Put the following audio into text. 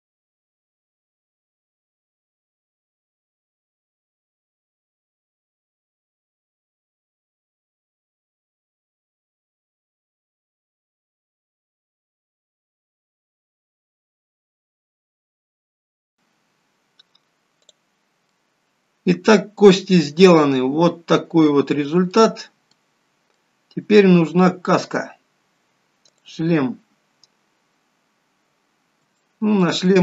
Итак, кости сделаны. Вот такой вот результат. Теперь нужна каска. Шлем. На шлем